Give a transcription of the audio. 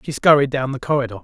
He scurried down the corridor.